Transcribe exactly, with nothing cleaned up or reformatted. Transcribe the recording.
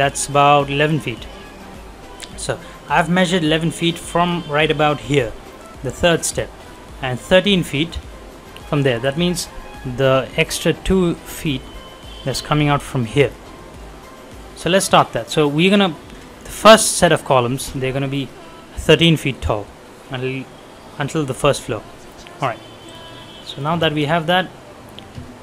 That's about eleven feet. So I've measured eleven feet from right about here, the third step, and thirteen feet from there. That means the extra two feet that's coming out from here. So let's start that. So we're gonna, the first set of columns, they're gonna be thirteen feet tall until, until the first floor. Alright, so now that we have that,